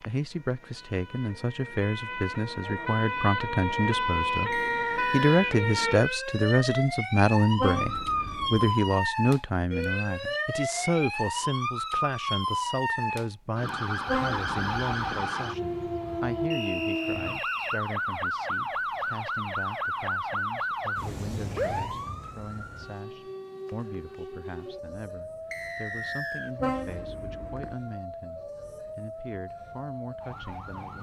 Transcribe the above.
A hasty breakfast taken, and such affairs of business as required prompt attention disposed of, he directed his steps to the residence of Madeline Bray, whither he lost no time in arriving. It is so, for cymbals clash, and the Sultan goes by to his palace in long procession. "I hear you," he cried, starting from his seat, casting back the fastenings of the window shutters and throwing up the sash. More beautiful, perhaps, than ever, there was something in her face which quite unmanned him, and appeared far more touching than the